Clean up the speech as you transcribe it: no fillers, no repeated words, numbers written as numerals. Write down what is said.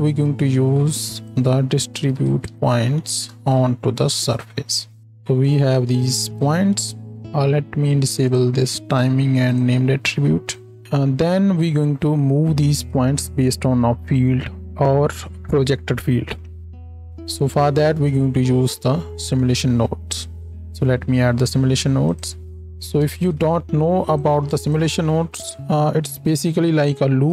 we're going to use the distribute points onto the surface. So we have these points. Let me disable this timing and named attribute. Then we're going to move these points based on a field or projected field. So for that we're going to use the simulation nodes. So let me add the simulation nodes. So if you don't know about the simulation nodes, it's basically like a loop